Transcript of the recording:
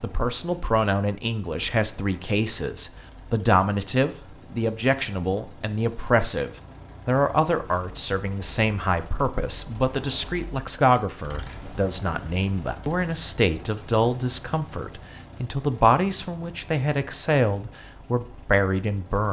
The personal pronoun in English has three cases: the dominative, the objectionable, and the oppressive. There are other arts serving the same high purpose, but the discreet lexicographer does not name them. They were in a state of dull discomfort until the bodies from which they had exhaled were buried and burned.